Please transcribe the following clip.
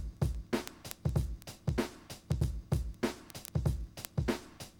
(no speech)